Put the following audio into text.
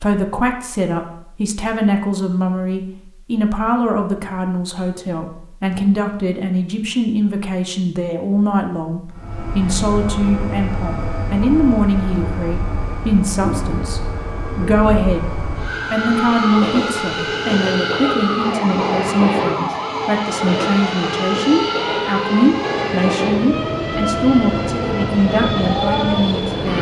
though the Quack set up his tabernacles of mummery in a parlour of the Cardinal's Hotel and conducted an Egyptian invocation there all night long, in solitude and pomp, and in the morning he decreed, in substance, "Go ahead," and the Cardinal did so, and they were quickly intimate personal friends, practising transmutation, alchemy, masonry, and still more particularly conducting a great many experiments.